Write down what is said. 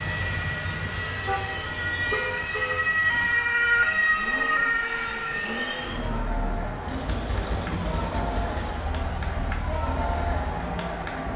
(no speech)